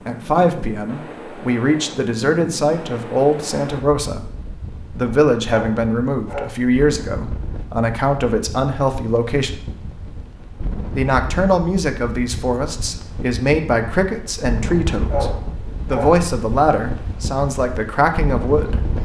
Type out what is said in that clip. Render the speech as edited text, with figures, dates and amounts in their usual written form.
At 5 p.m., we reached the deserted site of Old Santa Rosa, the village having been removed a few years ago on account of its unhealthy location. The nocturnal music of these forests is made by crickets and tree toads. The voice of the latter sounds like the cracking of wood